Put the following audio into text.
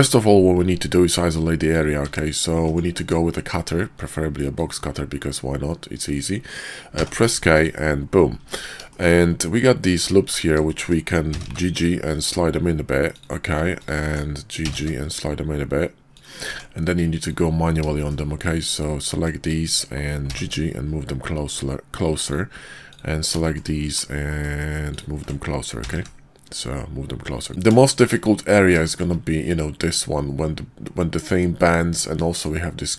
First of all, what we need to do is isolate the area, okay? So we need to go with a cutter, preferably a box cutter, because why not? It's easy. Press K and boom. And we got these loops here, which we can GG and slide them in a bit, okay? And GG and slide them in a bit. And then you need to go manually on them, okay? So select these and GG and move them closer. And select these and move them closer, okay? So move them closer. The most difficult area is gonna be, you know, this one when the thing bends, and also we have this